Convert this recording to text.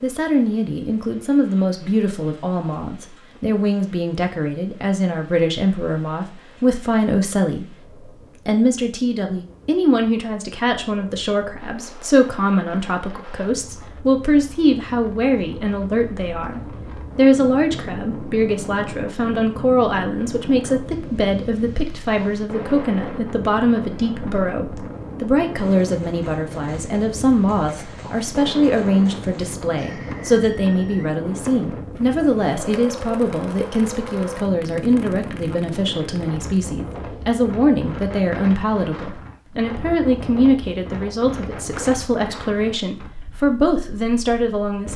The Saturniidae include some of the most beautiful of all moths, their wings being decorated, as in our British Emperor moth, with fine ocelli. And Mr. T.W., anyone who tries to catch one of the shore crabs, so common on tropical coasts, will perceive how wary and alert they are. There is a large crab, Birgus latra, found on coral islands, which makes a thick bed of the picked fibers of the coconut at the bottom of a deep burrow. The bright colors of many butterflies and of some moths are specially arranged for display, so that they may be readily seen. Nevertheless, it is probable that conspicuous colors are indirectly beneficial to many species, as a warning that they are unpalatable, and apparently communicated the result of its successful exploration, for both then started along the